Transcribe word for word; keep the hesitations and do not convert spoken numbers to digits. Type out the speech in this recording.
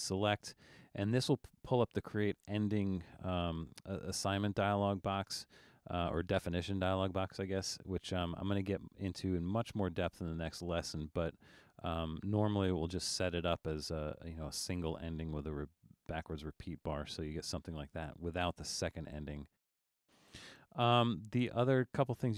select, and this will pull up the create ending um, assignment dialog box, uh, or definition dialog box, I guess, which um, I'm going to get into in much more depth in the next lesson. But um, normally we'll just set it up as a, you know, a single ending with a re backwards repeat bar, so you get something like that without the second ending. Um, the other couple things